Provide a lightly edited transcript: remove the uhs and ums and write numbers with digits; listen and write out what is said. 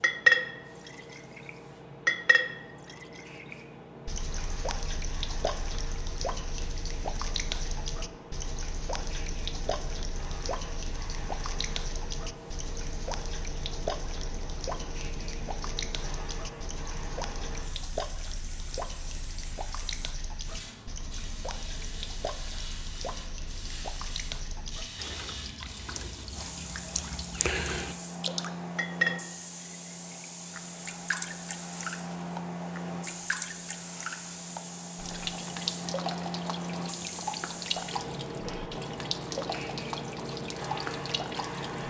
(no speech)